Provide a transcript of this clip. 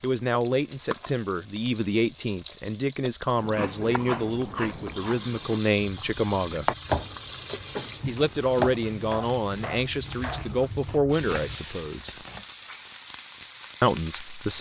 It was now late in September, the eve of the 18th, and Dick and his comrades lay near the little creek with the rhythmical name Chickamauga. He's left it already and gone on, anxious to reach the Gulf before winter, I suppose. Mountains, the